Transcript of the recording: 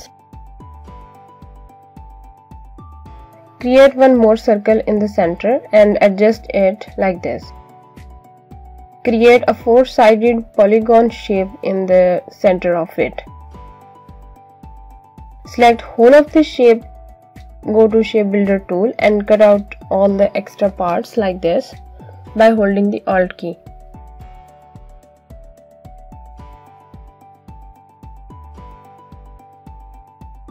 Create one more circle in the center and adjust it like this. Create a 4-sided polygon shape in the center of it. Select whole of the shape, go to Shape Builder tool and cut out all the extra parts like this by holding the Alt key.